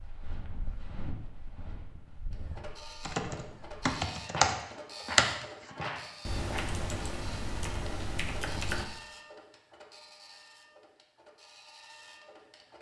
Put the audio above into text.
(no speech)